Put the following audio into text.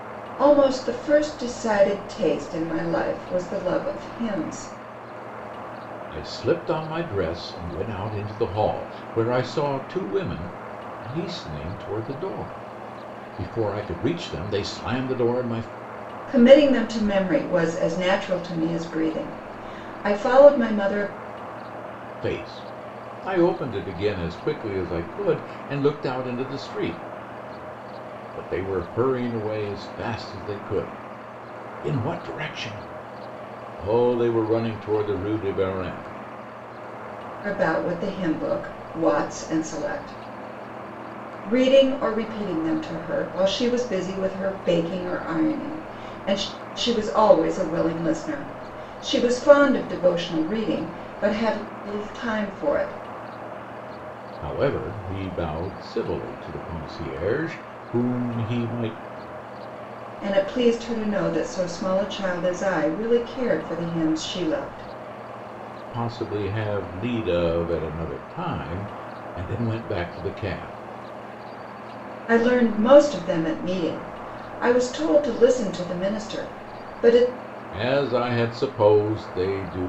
Almost the first decided taste in my life was the love of hymns. I slipped on my dress and went out into the hall, where I saw 2 women hastening toward the door. Before I could reach them, they slammed the door in my face. Committing them to memory was as natural to me as breathing. I followed my mother. I opened it again as quickly as I could and looked out into the street. But they were hurrying away as fast as they could. In what direction? Oh, they were running toward the Rue de Varennes. About with the hymn book, Watts and Select, reading or repeating them to her while she was busy with her baking or ironing, and she was always a willing listener. She was fond of devotional reading, but had little time for it. However, he bowed civilly to the concierge, whom he might... And it pleased her to know that so small a child as I really cared for the hymns she loved. Possibly have need of at another time, and then went back to the cab. I learned most of them at meeting. I was told to listen to the minister, but as I had supposed, they do